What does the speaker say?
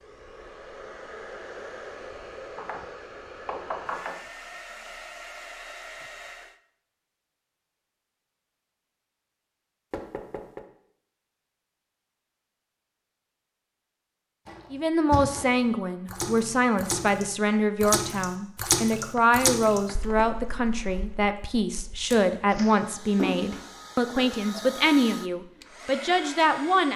Even the most sanguine were silenced by the surrender of Yorktown, and a cry arose throughout the country that peace should at once be made. Acquaintance with any of you, but judge that one